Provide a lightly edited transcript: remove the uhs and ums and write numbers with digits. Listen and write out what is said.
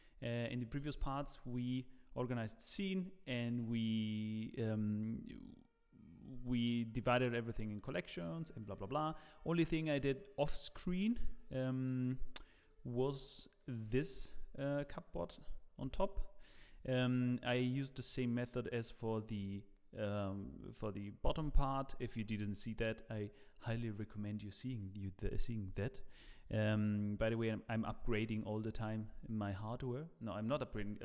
In the previous parts, we organized the scene and we divided everything in collections and blah blah blah. Only thing I did off screen was this cupboard on top. I used the same method as for the bottom part. If you didn't see that, I highly recommend you seeing that. By the way, I'm upgrading all the time in my hardware. No, I'm not upgrading.